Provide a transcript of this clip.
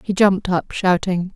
He jumped up, shouting,